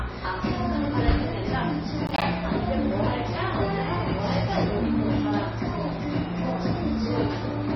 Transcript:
(no speech)